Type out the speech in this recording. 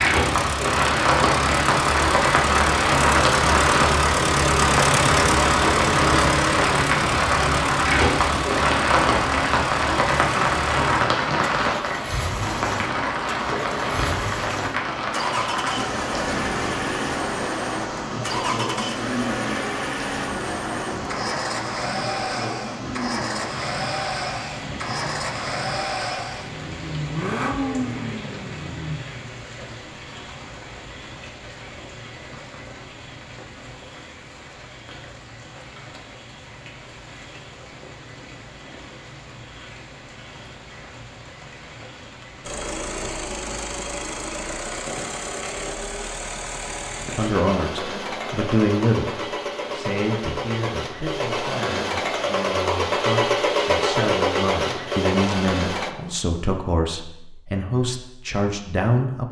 Under art, but doing little, save to hear the pitching fire and settled love. In any minute, so took horse, and host charged down